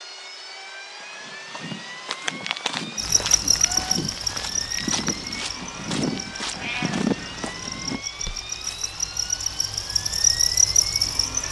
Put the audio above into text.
(no speech)